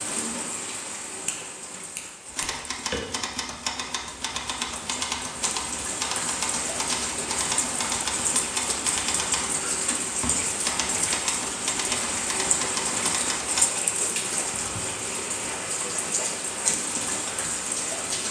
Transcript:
(no speech)